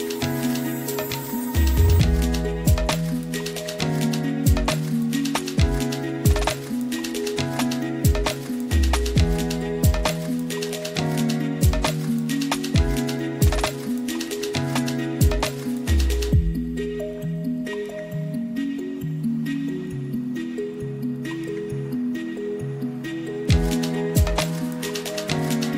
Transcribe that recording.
(no speech)